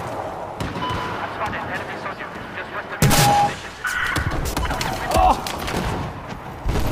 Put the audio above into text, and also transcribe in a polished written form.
(no speech)